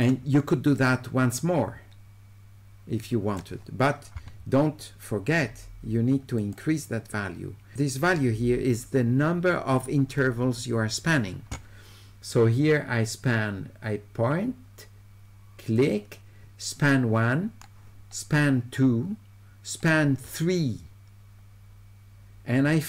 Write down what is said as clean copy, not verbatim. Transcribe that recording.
And you could do that once more if you wanted. But don't forget, you need to increase that value. This value here is the number of intervals you are spanning. So here I point, click, span 1, span 2, span 3, and I